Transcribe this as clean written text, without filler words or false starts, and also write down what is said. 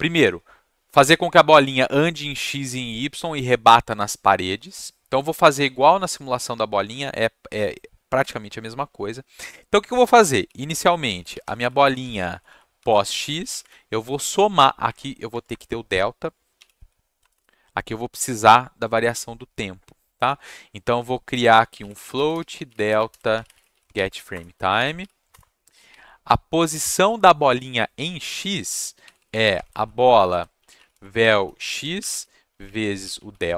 Primeiro, fazer com que a bolinha ande em X e em Y e rebata nas paredes. Então, eu vou fazer igual na simulação da bolinha, é praticamente a mesma coisa. Então, o que eu vou fazer? Inicialmente, a minha bolinha pós-X, eu vou somar. Aqui eu vou ter que ter o delta. Aqui eu vou precisar da variação do tempo. Tá? Então, eu vou criar aqui um float delta getFrameTime. A posição da bolinha em X é a bola vel x vezes o delta.